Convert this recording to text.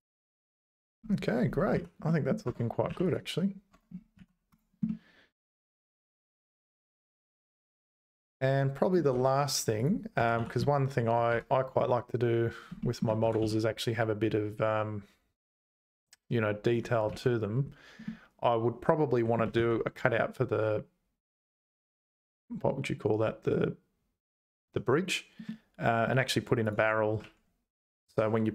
Okay, great. I think that's looking quite good, actually. And probably the last thing, because one thing I quite like to do with my models is actually have a bit of, you know, detail to them. I would probably want to do a cutout for the, what would you call that, the bridge, and actually put in a barrel. So when you